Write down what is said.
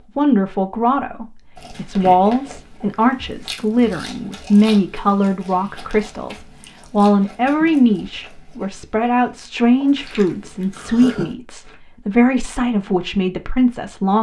wonderful grotto, its walls and arches glittering with many colored rock crystals, while in every niche were spread out strange fruits and sweetmeats, the very sight of which made the princess long